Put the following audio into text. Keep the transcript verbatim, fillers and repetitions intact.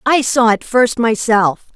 I saw it first myself.